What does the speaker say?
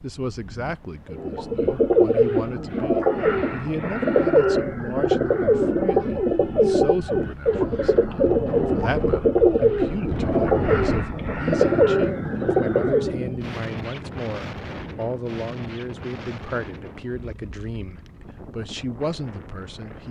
This was exactly Goodwin's knew what he wanted to be, but he had never had it so largely and freely, so supernatural as a kid. For that matter, imputed to him as of easy achievement. With my mother's hand in mine once more, all the long years we had been parted appeared like a dream. But she wasn't the person he